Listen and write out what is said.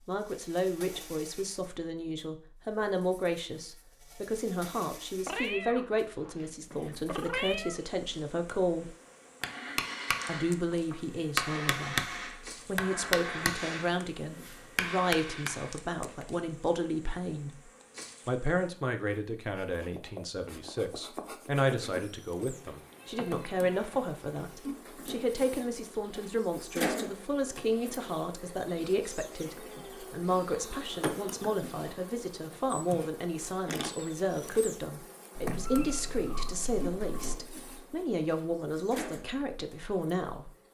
Margaret's low, rich voice was softer than usual, her manner more gracious, because in her heart she was feeling very grateful to Mrs. Thornton for the courteous attention of her call. "I do believe he is my lover." When he had spoken, he turned round again, and writhed himself about like one in bodily pain. "My parents migrated to Canada in 1876, and I decided to go with them." She did not care enough for her for that. She had taken Mrs. Thornton's remonstrance to the full as keenly to heart as that lady expected, and Margaret's passion at once mollified her visitor far more than any silence or reserve could have done. It was indiscreet, to say the least. Many a young woman has lost her character before now.